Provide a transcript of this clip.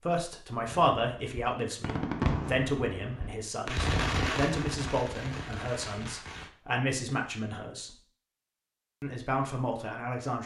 First to my father, if he outlives me, then to William and his sons, then to Mrs. Bolton and her sons, and Mrs. Matcham and hers. Is bound for Malta and Alexandria